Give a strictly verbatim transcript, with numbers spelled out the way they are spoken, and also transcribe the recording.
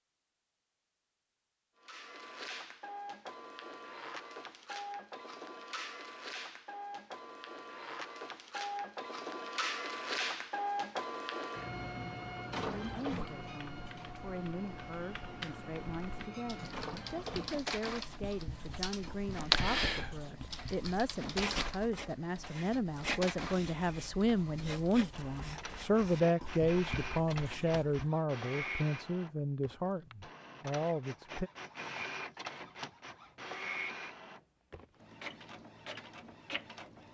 or an intricate line, or in many curved and straight lines together. Just because there was skating for Johnny Green on top of the brook, it mustn't be supposed that Master Meadow Mouse wasn't going to have a swim when he wanted one. Servadac gazed upon the shattered marble, pensive and disheartened by all of its pictures.